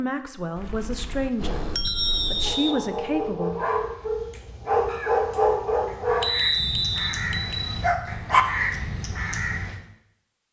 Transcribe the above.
Maxwell was a stranger, but she was a capable